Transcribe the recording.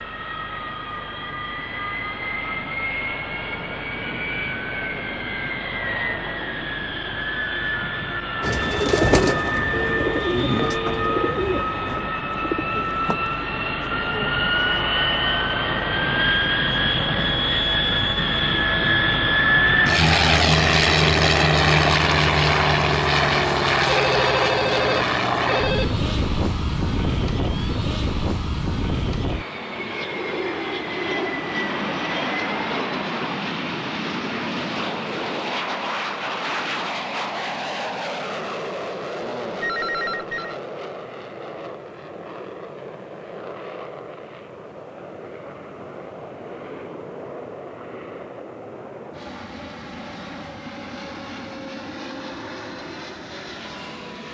(no speech)